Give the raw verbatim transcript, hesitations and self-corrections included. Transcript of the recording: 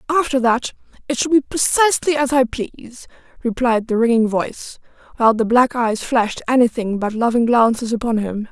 "After that, it shall be precisely as I please," replied the ringing voice, while the black eyes flashed anything but loving glances upon him.